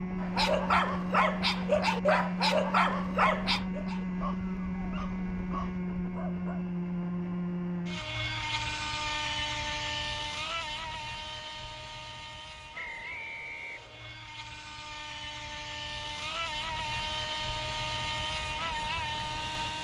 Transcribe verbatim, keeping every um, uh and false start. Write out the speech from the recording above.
(no speech)